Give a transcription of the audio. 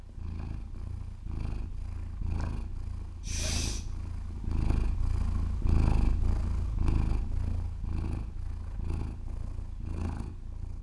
(no speech)